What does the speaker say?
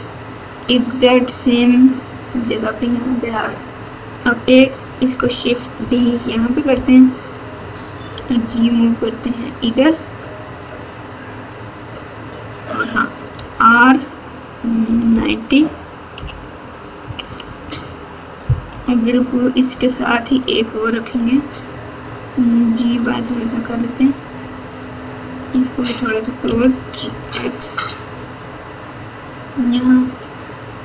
exact same जगह पे यहाँ पे आ अपडेट, इसको शिफ्ट डी यहाँ पे करते हैं, जी मूव करते हैं इधर, और हाँ R90 बिल्कुल इसके साथ ही एक और रखेंगे, जी बात ऐसा कर लेते हैं, इसको भी थोड़ा सा क्लोज, X यहाँ